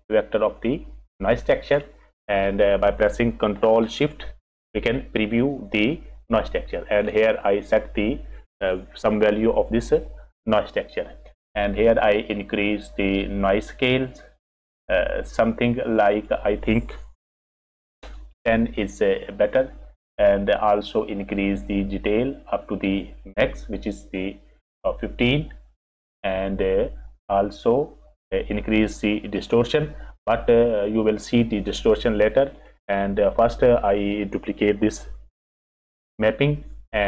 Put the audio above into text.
vector of the noise texture, and by pressing Ctrl Shift we can preview the noise texture. And here I set the some value of this noise texture, and here I increase the noise scales something like, I think 10 is better, and also increase the detail up to the max, which is the 15, and also increase the distortion, but you will see the distortion later. And first I duplicate this mapping